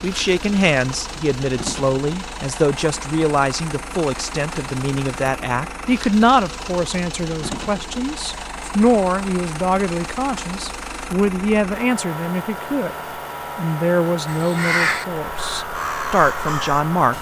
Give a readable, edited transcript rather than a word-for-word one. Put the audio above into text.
"We've shaken hands," he admitted slowly, as though just realizing the full extent of the meaning of that act. He could not, of course, answer those questions, nor, he was doggedly conscious, would he have answered them if he could, and there was no middle course. Start from John Mark,